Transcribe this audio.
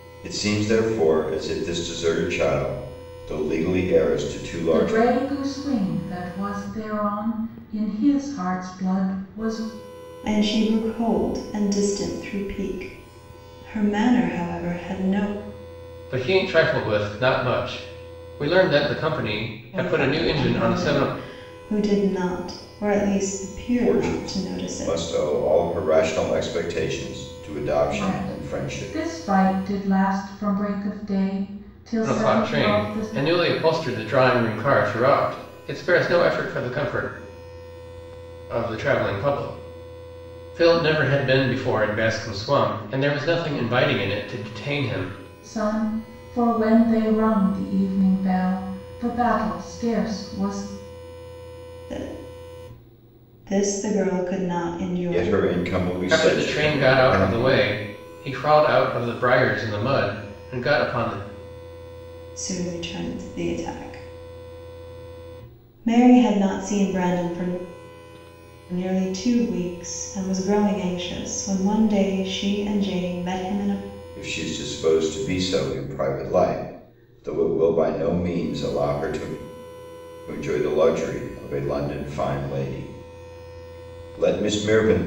It seems therefore as if this deserted child, though legally heiress to 2 large... The gray goose wing that was thereon, in his heart's blood was... And she grew cold and distant through pique. Her manner, however, had no... But he ain't trifled with, not much. We learned that the company had put a new engine on the 7... Who did not, or at least appeared not to notice it. Must owe all her rational expectations to adoption and friendship. This fight did last from break of day till 7 o'clock train, and newly upholstered the drawing-room car throughout. It spares no effort for the comfort of the traveling public. Phil never had been before in Bascom Swamp, and there was nothing inviting in it to detain him. Son, for when they rung the evening bell, the battle scarce was... This the girl could not endure. Yet her income will be such... After the train got out of the way, he crawled out of the briars in the mud and got upon the... Soon returned to the attack. Mary had not seen Brandon for nearly 2 weeks and was growing anxious when one day she and Jane met him in a... If she is disposed to be so in private life, though it will by no means allow her to enjoy the luxury of a London fine lady. Let Miss Mirvan